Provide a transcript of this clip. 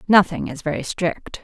Nothing is very strict.